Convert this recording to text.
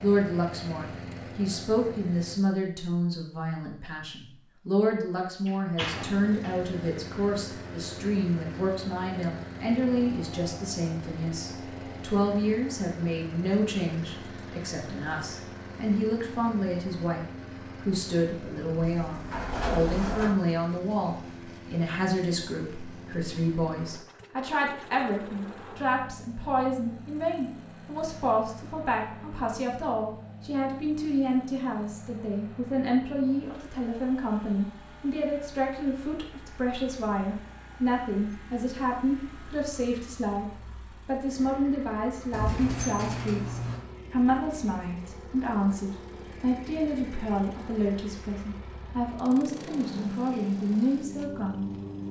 Lord Luxmore," he spoke in the smothered tones of violent passion, "Lord Luxmore has turned out of its course the stream that works my mill. Enderley is just the same, Phineas. 12 years have made no change, except in us." And he looked fondly at his wife, who stood a little way off, holding firmly on the wall, in a hazardous group, her 3 boys. "I tried everything, traps and poison, in vain, and was forced to fall back on Pussy after all." She had been to the empty house that day with an employee of the telephone company, and they had extracted a foot of the precious wire. Nothing, as it happened, could have saved his life, but this modern device lightened his last weeks. Her mother smiled, and answered, "My dear little pearl of a lotus blossom, I have almost finished embroidering the new silk gown."